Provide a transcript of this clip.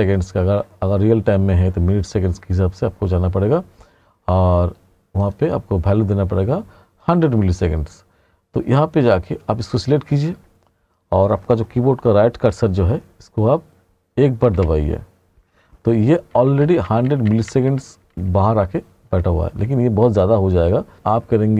Seconds का, अगर real time में है तो मिनट सेकेंड्स के हिसाब से आपको जाना पड़ेगा और वहाँ पे आपको वैल्यू देना पड़ेगा 100 मिली सेकेंड्स। तो यहाँ पे जाके आप इसको सिलेक्ट कीजिए और आपका जो कीबोर्ड का राइट कर्सर जो है इसको आप एक बार दबाइए, तो ये ऑलरेडी 100 मिली सेकेंड्स बाहर आके बैठा हुआ है, लेकिन ये बहुत ज़्यादा हो जाएगा। आप करेंगे